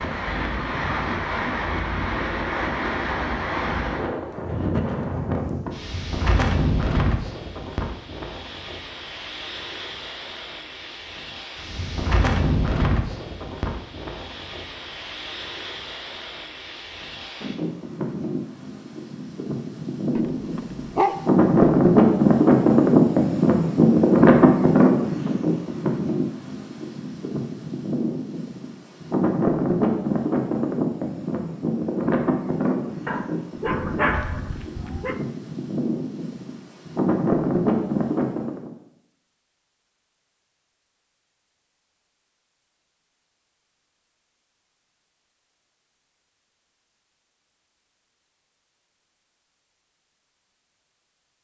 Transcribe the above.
(no speech)